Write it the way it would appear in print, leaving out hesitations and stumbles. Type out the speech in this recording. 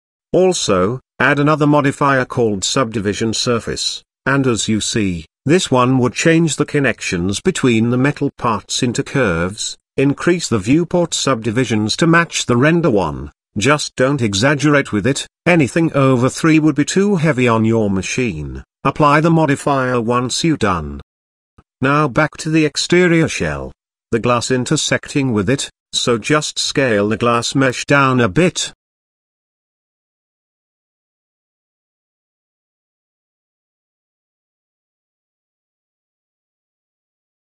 Also, add another modifier called subdivision surface, and as you see, this one would change the connections between the metal parts into curves, increase the viewport subdivisions to match the render one. Just don't exaggerate with it, anything over 3 would be too heavy on your machine. Apply the modifier once you're done. Now back to the exterior shell. The glass intersecting with it, so just scale the glass mesh down a bit.